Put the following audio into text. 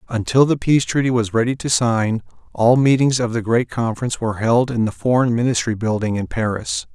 Until the peace treaty was ready to sign, all meetings of the Great Conference were held in the Foreign Ministry building in Paris.